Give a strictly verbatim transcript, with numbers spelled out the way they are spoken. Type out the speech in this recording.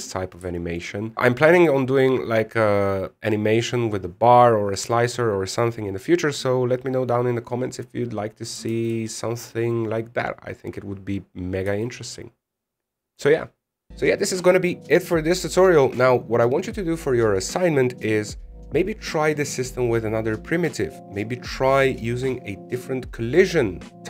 type of animation. I'm planning on doing like a animation with a bar or a slicer or something in the future, so let me know down in the comments if you'd like to see something like that. I think it would be mega interesting. So yeah. So yeah, this is going to be it for this tutorial. Now, what I want you to do for your assignment is maybe try the system with another primitive. Maybe try using a different collision